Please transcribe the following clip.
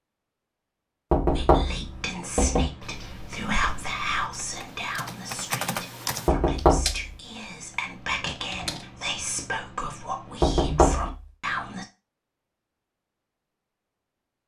They leaked and snaked throughout the house and down the street, from lips to ears and back again. They spoke of what we hid from down the